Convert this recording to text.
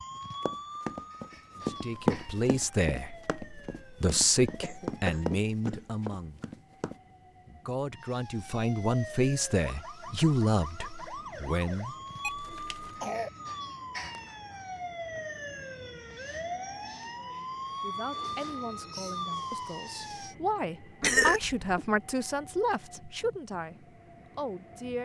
Take your place there, the sick and maimed among. God grant you find one face there you loved when without anyone's calling them pistols. Why? I should have my 2 cents left, shouldn't I? Oh dear.